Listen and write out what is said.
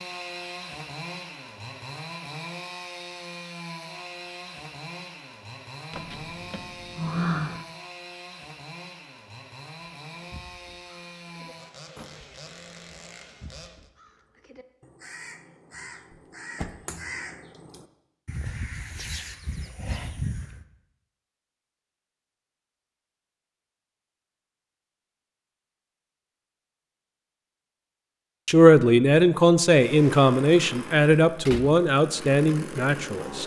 Assuredly, net and Conseil in combination added up to one outstanding naturalist.